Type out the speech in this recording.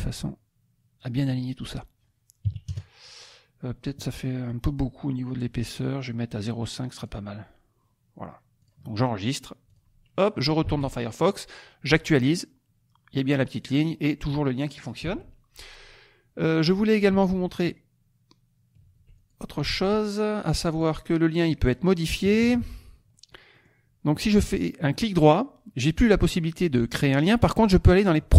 façon à bien aligner tout ça. Peut-être ça fait un peu beaucoup au niveau de l'épaisseur, je vais mettre à 0,5, ce serait pas mal. Voilà. Donc j'enregistre, hop, je retourne dans Firefox, j'actualise, il y a bien la petite ligne et toujours le lien qui fonctionne. Je voulais également vous montrer autre chose, à savoir que le lien il peut être modifié. Donc si je fais un clic droit, j'ai plus la possibilité de créer un lien, par contre je peux aller dans les